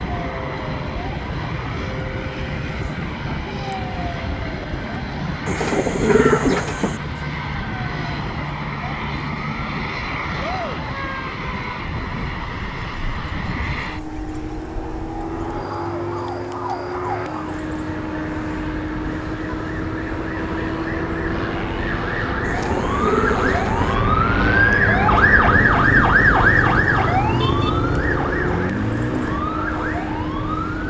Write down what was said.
(no speech)